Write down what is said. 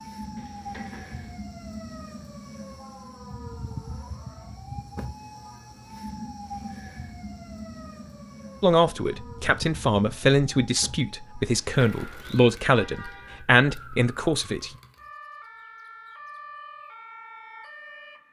Long afterward, Captain Farmer fell into a dispute with his colonel, Lord Caledon, and, in the course of it,